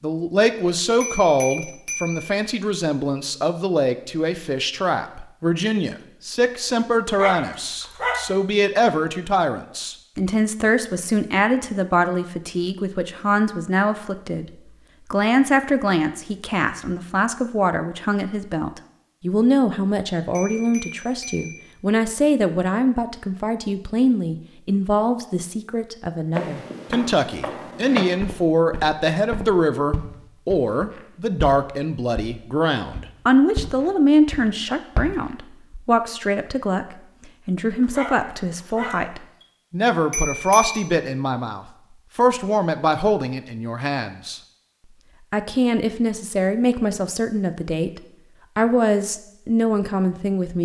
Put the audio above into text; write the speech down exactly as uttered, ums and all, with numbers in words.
The lake was so called from the fancied resemblance of the lake to a fish trap. Virginia, sic semper tyrannis, so be it ever to tyrants. Intense thirst was soon added to the bodily fatigue with which Hans was now afflicted. Glance after glance he cast on the flask of water which hung at his belt. You will know how much I have already learned to trust you when I say that what I am about to confide to you plainly involves the secret of another. Kentucky, Indian for at the head of the river, or the dark and bloody ground. On which the little man turned sharp round, walked straight up to Gluck, and drew himself up to his full height. Never put a frosty bit in my mouth. First warm it by holding it in your hands. I can, if necessary, make myself certain of the date. I was no uncommon thing with me.